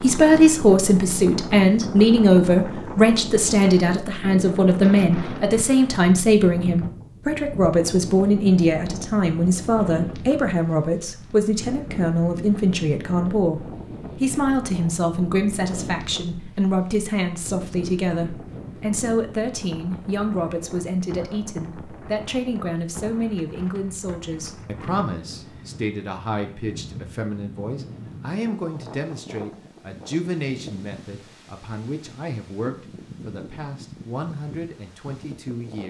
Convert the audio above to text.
He spurred his horse in pursuit and, leaning over, wrenched the standard out of the hands of one of the men, at the same time sabering him. Frederick Roberts was born in India at a time when his father, Abraham Roberts, was Lieutenant Colonel of Infantry at Kanpur. He smiled to himself in grim satisfaction and rubbed his hands softly together. And so at 13, young Roberts was entered at Eton, that training ground of so many of England's soldiers. "I promise," stated a high-pitched, effeminate voice, "I am going to demonstrate a juvenation method upon which I have worked for the past 122 years.